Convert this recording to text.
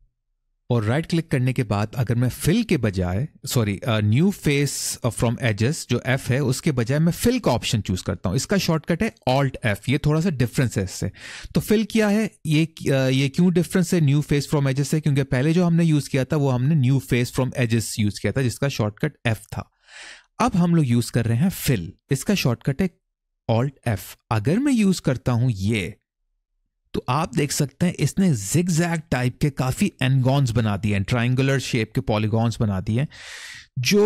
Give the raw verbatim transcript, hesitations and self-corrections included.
और right click करने के बाद अगर मैं फिल के बजाय sorry new face from edges जो एफ है उसके बजाय मैं फिल का ऑप्शन चूज करता हूं, इसका शॉर्टकट है ऑल्ट एफ। ये थोड़ा सा डिफरेंस है इससे। तो फिल क्या है, ये ये क्यों डिफरेंस है न्यू फेस फ्रॉम एजेस से, क्योंकि पहले जो हमने यूज किया था वो हमने new face from edges use किया था जिसका शॉर्टकट एफ था। अब हम लोग यूज कर रहे हैं फिल, इसका शॉर्टकट है ऑल्ट एफ। अगर मैं यूज करता हूं ये, तो आप देख सकते हैं इसने जिगजैग टाइप के काफी एनगॉन्स बना दिए हैं, ट्रायंगुलर शेप के पॉलीगॉन्स बना दिए हैं जो